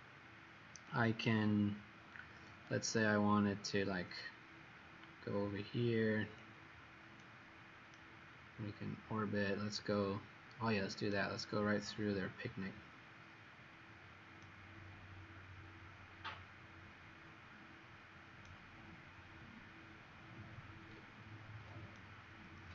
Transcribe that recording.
I can, let's say I wanted to like go over here, we can orbit, let's go, oh yeah, let's do that, let's go right through their picnic.